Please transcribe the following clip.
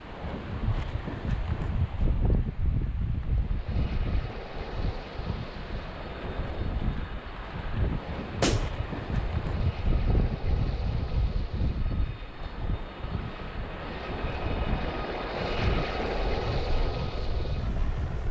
(no speech)